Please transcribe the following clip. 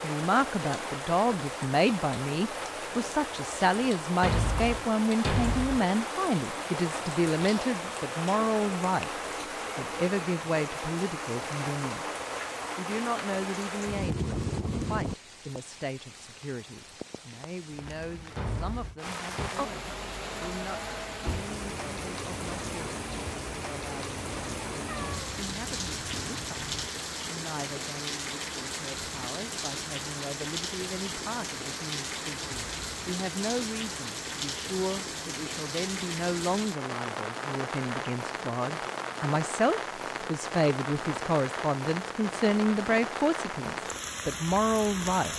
The remark about the dog, if made by me, was such a sally as might escape one when painting a man highly. It is to be lamented that moral right should ever give way to political convenience. We do not know that even the atheists are quite in a state of security. Nay, we know that some of them have it all. Do not neither can we usurp powers by taking away the liberty of any part of the human species. We have no reason to be sure that we shall then be no longer liable to offend against God. I myself was favoured with his correspondence concerning the brave Corsicans, but moral right